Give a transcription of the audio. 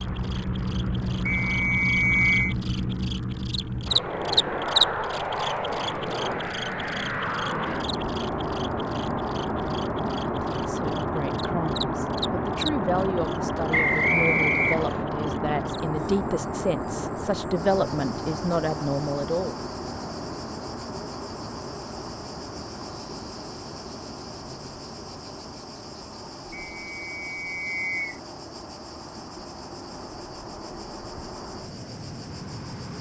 Value of the study of abnormal development is that, in the deepest sense, such development is not abnormal at all.